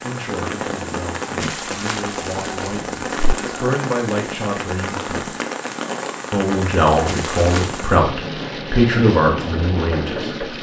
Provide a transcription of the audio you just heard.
On shore the boat dwells, mirrors water white, spurned by light-shod rays. Noel Jowl, we call it Prout, patron of arts in the Middle Ages.